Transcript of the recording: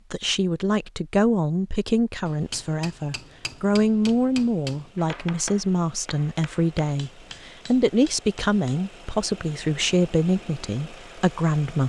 that she would like to go on picking currants forever, growing more and more like Mrs. Marston every day, and at least becoming, possibly through sheer benignity, a grandmother.